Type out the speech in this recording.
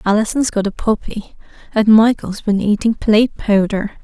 Alison's got a puppy, and Michael's been eating plate powder.